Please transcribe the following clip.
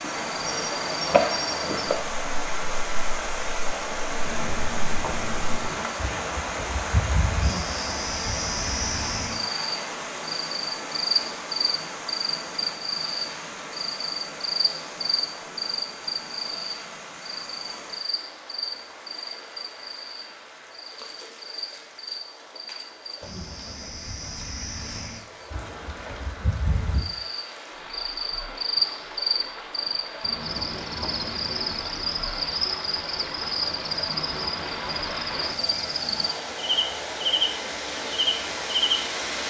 (no speech)